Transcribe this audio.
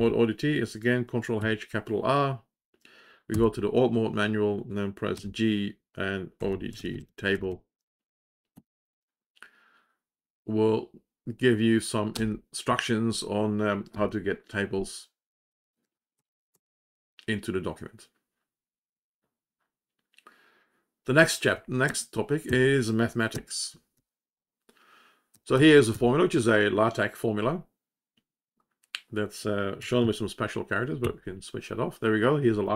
Mode ODT is again Control H, capital R. We go to the alt mode manual and then press G and ODT table. We'll give you some instructions on how to get tables into the document. The next topic is mathematics. So here's a formula, which is a LaTeX formula. That's shown with some special characters, but we can switch that off. There we go. Here's a